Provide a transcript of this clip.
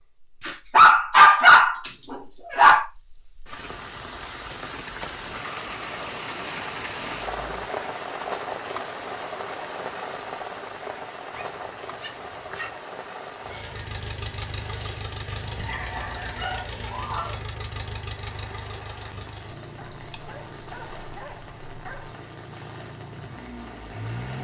(no speech)